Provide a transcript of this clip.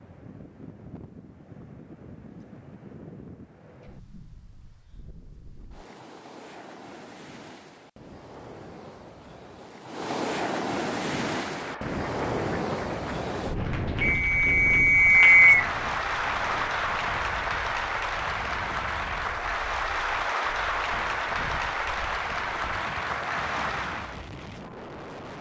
(no speech)